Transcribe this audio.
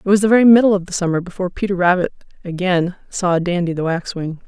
It was the very middle of the summer before Peter Rabbit again saw Dandy the Waxwing.